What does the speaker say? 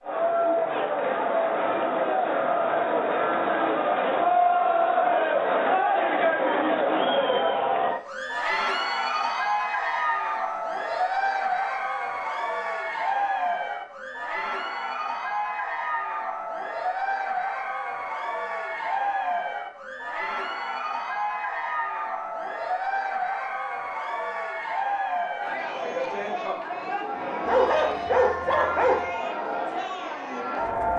(no speech)